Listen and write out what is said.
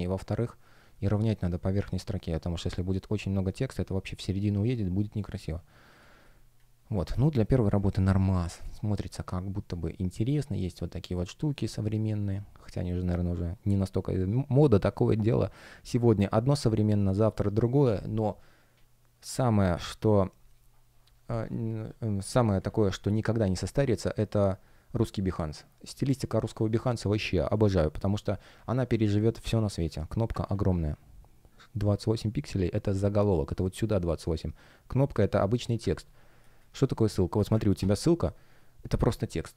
И во-вторых, и равнять надо по верхней строке, потому что если будет очень много текста, это вообще в середину уедет, будет некрасиво. Вот, ну для первой работы нормас. Смотрится как будто бы интересно. Есть вот такие вот штуки современные. Хотя они же, наверное, уже не настолько... Мода, такое дело. Сегодня одно современно, завтра другое. Но самое такое, что никогда не состарится, это русский Behance. Стилистика русского Behance вообще обожаю, потому что она переживет все на свете. Кнопка огромная. 28 пикселей — это заголовок. Это вот сюда 28. Кнопка — это обычный текст. Что такое ссылка? Вот смотри, у тебя ссылка — это просто текст.